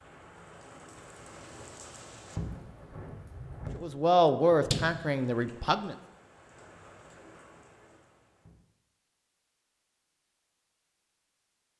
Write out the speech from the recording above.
It was well worth conquering the repugnant.